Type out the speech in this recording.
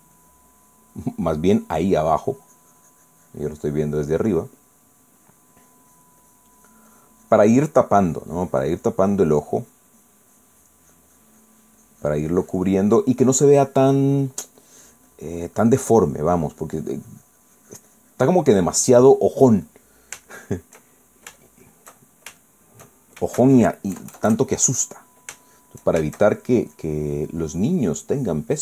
más bien ahí abajo, yo lo estoy viendo desde arriba, para ir tapando, ¿no? Para ir tapando el ojo, para irlo cubriendo y que no se vea tan deforme, vamos, porque está como que demasiado ojón. Ojón y tanto que asusta. Para evitar que los niños tengan peso.